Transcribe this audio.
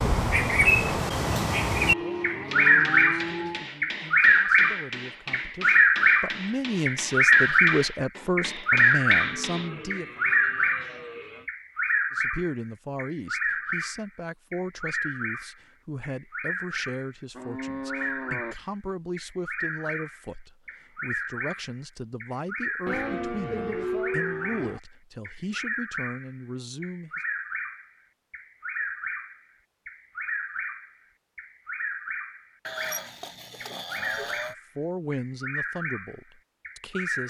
But many insist that he was at first a man, some deity. Disappeared in the Far East, he sent back 4 trusty youths who had ever shared his fortunes, incomparably swift and light of foot, with directions to divide the earth between them and rule it till he should return and resume his... Four winds in the thunderbolt. Cases